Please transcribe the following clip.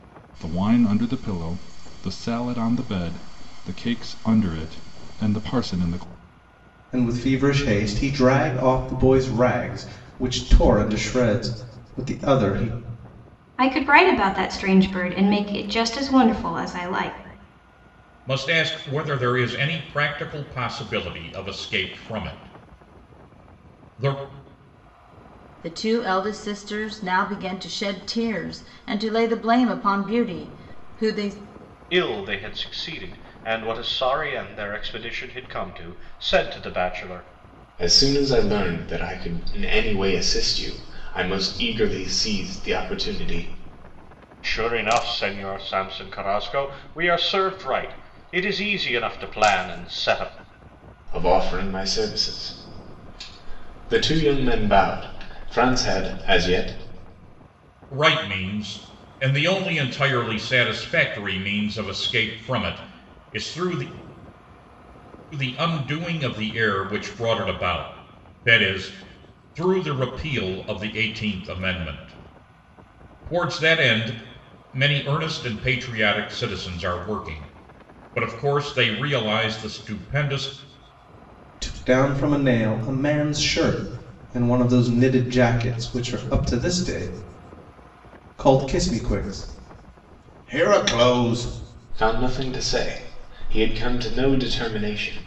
The wine under the pillow, the salad on the bed, the cakes under it, and the parson in the corner. And with feverish haste he dragged off the boy's rags, which tore into shreds. With the other he... I could write about that strange bird and make it just as wonderful as I like. Must ask whether there is any practical possibility of escape from it. The two eldest sisters now began to shed tears and to lay the blame upon Beauty, who they had succeeded, and what a sorry end their expedition had come to, said to the bachelor, As soon as I learned that I could in any way assist you, I most eagerly seized the opportunity. Sure enough, Senor Samson Carrasco, we are served right. It is easy enough to plan and set up. Of offering my services. The two young men bowed. Franz had, as yet, right means, and the only entirely satisfactory means of escape from it is through the undoing of the error which brought it about, that is, through the repeal of the 18th Amendment. Towards that end, many earnest and patriotic citizens are working, but of course they realize the stupendous... Took down from a nail a man's shirt and one of those knitted jackets which are up to this day called Kiss-Me-Quicks. Here are clothes. Found nothing to say. He had come to no determination.